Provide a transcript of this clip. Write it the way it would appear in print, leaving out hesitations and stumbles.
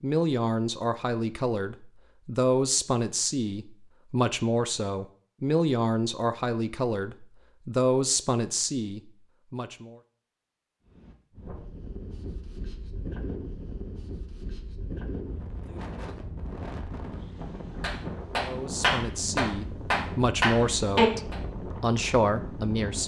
Mill yarns are highly colored. Those spun at sea, much more so. Mill yarns are highly colored. Those spun at sea, much more. Those spun at sea, much more so. On shore, a mere